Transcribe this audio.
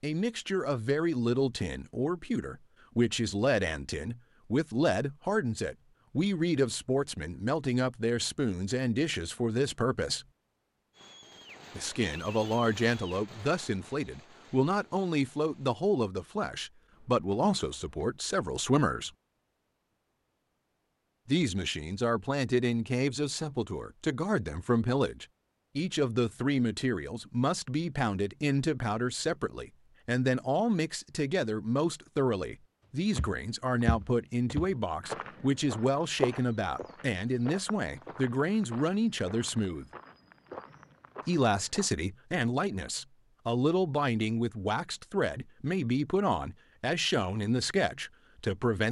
a mixture of very little tin or pewter, which is lead and tin, with lead hardens it. We read of sportsmen melting up their spoons and dishes for this purpose. The skin of a large antelope thus inflated will not only float the whole of the flesh, but will also support several swimmers. These machines are planted in caves of sepulture to guard them from pillage. Each of the 3 materials must be pounded into powder separately, and then all mixed together most thoroughly. These grains are now put into a box which is well shaken about, and in this way, the grains run each other smooth. Elasticity and lightness. A little binding with waxed thread may be put on, as shown in the sketch, to prevent